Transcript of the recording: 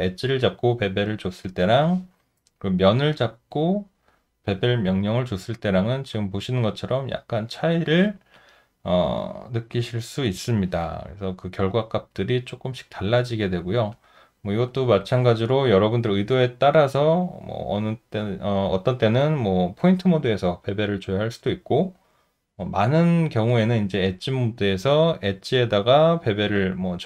엣지를 잡고 베벨을 줬을 때랑 그 면을 잡고 베벨 명령을 줬을 때랑은 지금 보시는 것처럼 약간 차이를 느끼실 수 있습니다. 그래서 그 결과값들이 조금씩 달라지게 되고요. 뭐 이것도 마찬가지로 여러분들 의도에 따라서 뭐 어떤 때는 뭐 포인트 모드에서 베벨을 줘야 할 수도 있고, 많은 경우에는 이제 엣지 모드에서 엣지에다가 베벨을 뭐